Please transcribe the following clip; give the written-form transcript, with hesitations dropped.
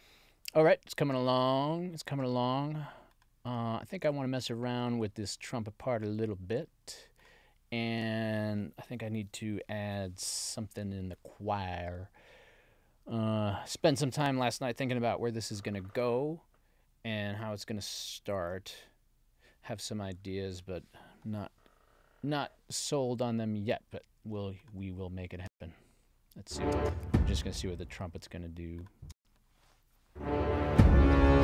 All right, it's coming along. It's coming along. I think I want to mess around with this trumpet part a little bit. And I think I need to add something in the choir. Spent some time last night thinking about where this is going to go and how it's going to start. Have some ideas, but not sold on them yet, but we will make it happen. Let's see. I'm just going to see what the trumpet's going to do.